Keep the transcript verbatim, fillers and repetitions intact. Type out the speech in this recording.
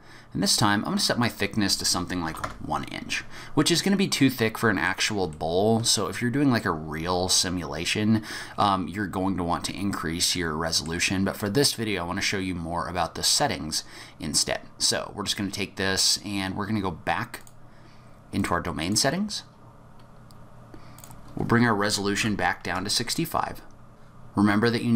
And this time, I'm going to set my thickness to something like one inch, which is going to be too thick for an actual bowl. So if you're doing like a real simulation, um, you're going to want to increase your resolution. But for this video, I want to show you more about the settings instead. So we're just going to take this and we're going to go back into our domain settings. We'll bring our resolution back down to sixty-five. Remember that you